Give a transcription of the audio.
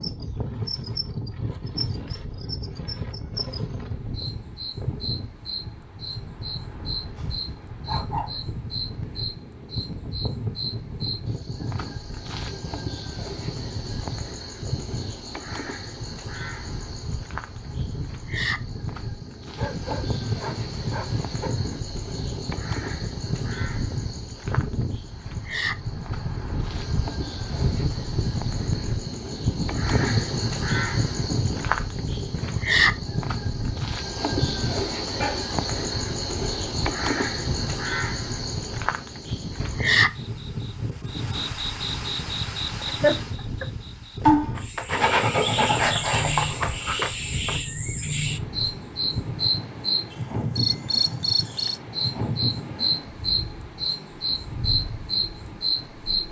(no speech)